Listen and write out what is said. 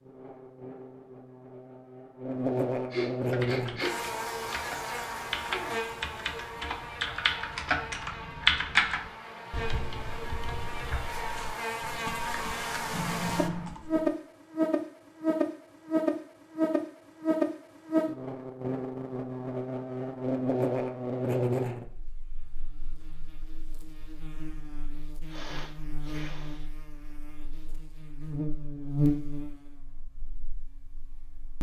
(no speech)